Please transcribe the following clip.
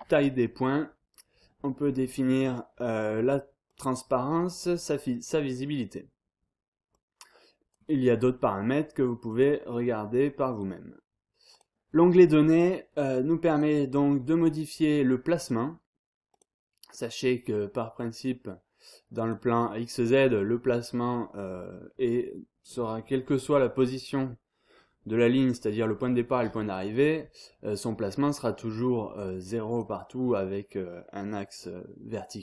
taille des points. On peut définir la transparence, sa visibilité. Il y a d'autres paramètres que vous pouvez regarder par vous-même. L'onglet Données nous permet donc de modifier le placement. Sachez que par principe, dans le plan XZ, le placement sera, quelle que soit la position de la ligne, c'est-à-dire le point de départ et le point d'arrivée, son placement sera toujours 0 partout avec un axe vertical.